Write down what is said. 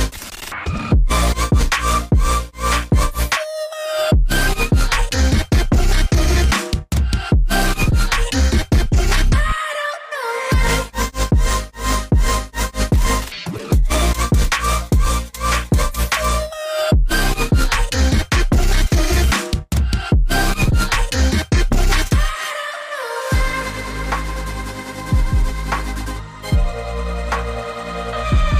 (no speech)